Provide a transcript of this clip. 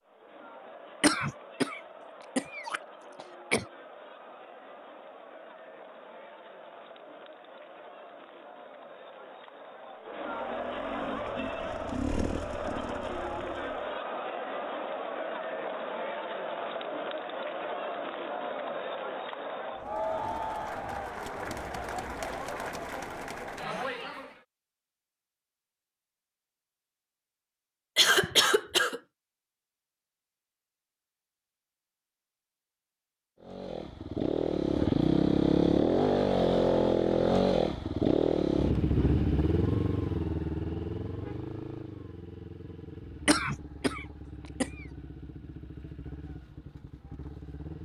(no speech)